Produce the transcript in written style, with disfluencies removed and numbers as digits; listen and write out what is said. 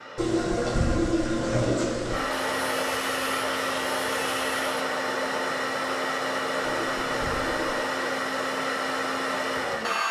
(no speech)